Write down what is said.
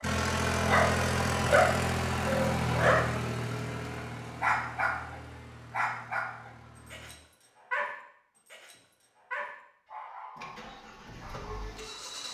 (no speech)